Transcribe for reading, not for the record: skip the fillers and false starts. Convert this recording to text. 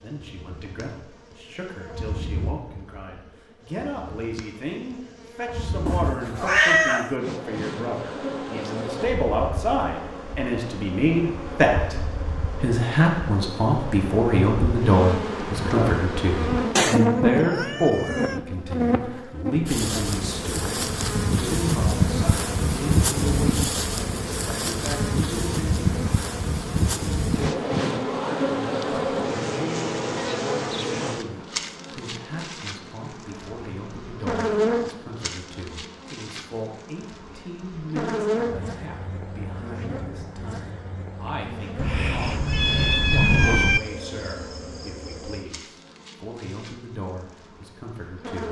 Then she went to Gretel, shook her till she awoke, and cried, "Get up, lazy thing! Fetch some water and cook something good for your brother. He's in the stable outside, and is to be made fat." His hat was off before he opened the door, his comforter too. "And therefore," he continued, leaping from his stool, sitting on the side of the his hat was off before he opened the door, his comforter too. It was full 18 minutes of his hat behind this time. "I think way, sir, if we please." Before he opened the door, his comforter too.